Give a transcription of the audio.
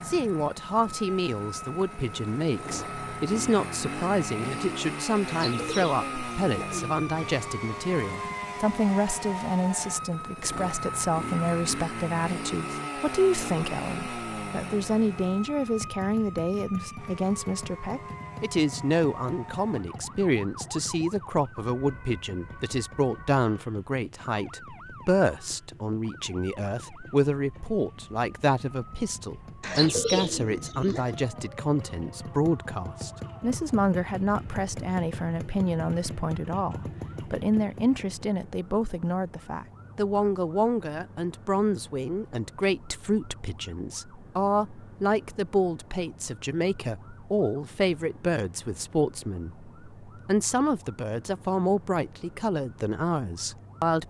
Seeing what hearty meals the wood pigeon makes, it is not surprising that it should sometimes throw up pellets of undigested material. Something restive and insistent expressed itself in their respective attitudes. What do you think, Ellen? That there's any danger of his carrying the day against Mr. Peck? It is no uncommon experience to see the crop of a wood pigeon that is brought down from a great height burst on reaching the earth with a report like that of a pistol and scatter its undigested contents broadcast. Mrs. Munger had not pressed Annie for an opinion on this point at all, but in their interest in it they both ignored the fact. The Wonga Wonga and bronzewing and great fruit pigeons are, like the bald pates of Jamaica, all favourite birds with sportsmen. And some of the birds are far more brightly coloured than ours. Wild